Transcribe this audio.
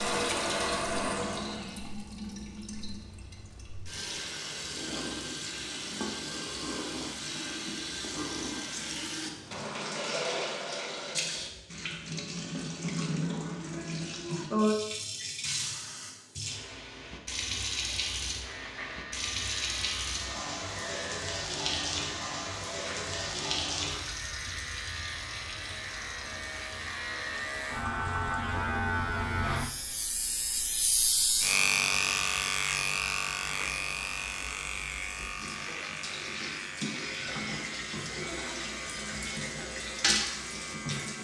(no speech)